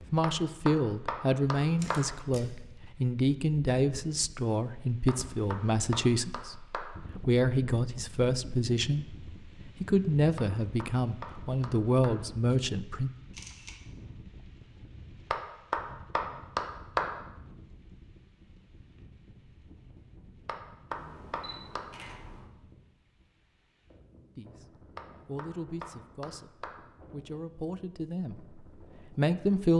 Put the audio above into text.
Marshall Field had remained as clerk in Deacon Davis's store in Pittsfield, Massachusetts, where he got his first position, he could never have become one of the world's merchant princes. Or little bits of gossip which are reported to them make them feel